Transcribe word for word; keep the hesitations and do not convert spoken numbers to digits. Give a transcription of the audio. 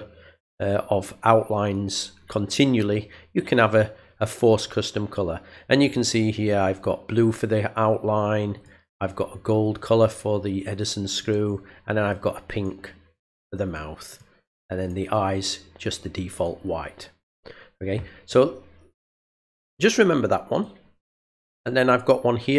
uh, of outlines continually, you can have a, a force custom color. And you can see here I've got blue for the outline, I've got a gold color for the Edison screw, and then I've got a pink for the mouth, and then the eyes just the default white. Okay, so just remember that one. And then I've got one here